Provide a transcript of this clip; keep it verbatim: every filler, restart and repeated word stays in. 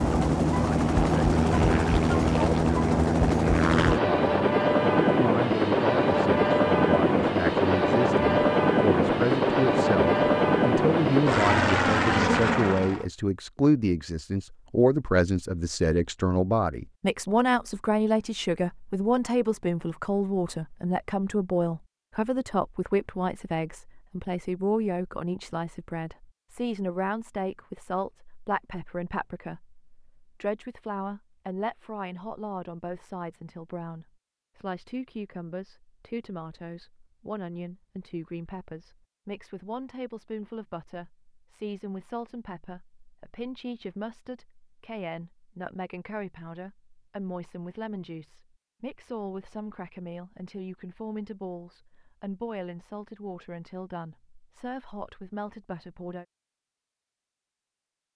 As to exclude the existence or the presence of the said external body. Mix one ounce of granulated sugar with one tablespoonful of cold water and let come to a boil. Cover the top with whipped whites of eggs and place a raw yolk on each slice of bread. Season a round steak with salt, black pepper and paprika. Dredge with flour and let fry in hot lard on both sides until brown. Slice two cucumbers, two tomatoes, one onion and two green peppers. Mix with one tablespoonful of butter. Season with salt and pepper, a pinch each of mustard, cayenne, nutmeg and curry powder, and moisten with lemon juice. Mix all with some cracker meal until you can form into balls, and boil in salted water until done. Serve hot with melted butter poured over.